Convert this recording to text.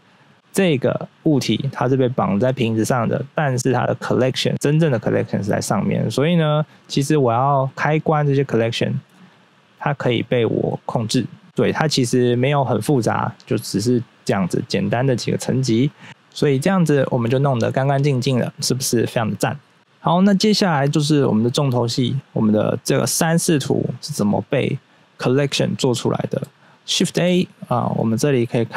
这个物体它是被绑在瓶子上的，但是它的 collection 真正的 collection 是在上面，所以呢其实我要开关这些 collection 它可以被我控制。对，它其实没有很复杂，就只是这样子简单的几个层级，所以这样子我们就弄得干干净净了，是不是非常的赞？好，那接下来就是我们的重头戏，我们的这个3视图是怎么被 collection 做出来的。Shift A 我们这里可以